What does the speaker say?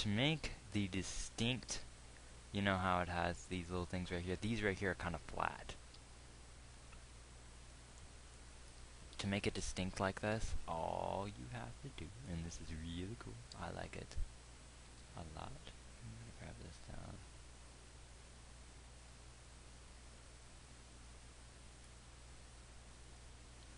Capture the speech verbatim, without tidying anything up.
to make the distinct, you know how it has these little things right here, these right here are kind of flat. To make it distinct like this, all you have to do, and this is really cool, I like it a lot. I'm gonna grab this down.